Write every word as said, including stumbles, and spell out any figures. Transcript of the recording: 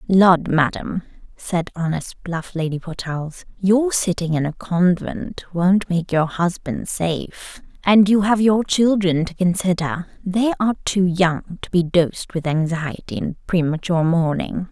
"Lud, madam," said honest, bluff Lady Portarles, "your sitting in a convent won't make your husband safe. And you have your children to consider. They are too young to be dosed with anxiety and premature mourning.